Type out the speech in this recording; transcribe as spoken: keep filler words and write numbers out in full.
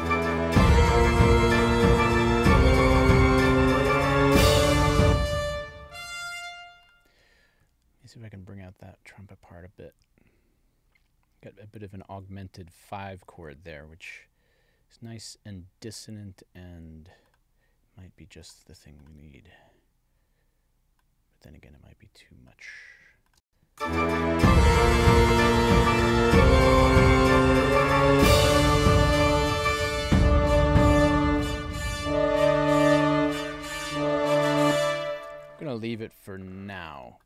See if I can bring out that trumpet part a bit. Got a bit of an augmented five chord there, which is nice and dissonant and might be just the thing we need. But then again, it might be too much. I'm gonna leave it for now.